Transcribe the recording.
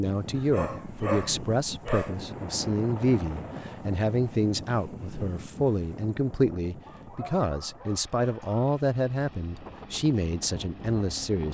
now to Europe for the express purpose of seeing V.V. and having things out with her fully and completely, because, in spite of all that had happened, she made such an endless series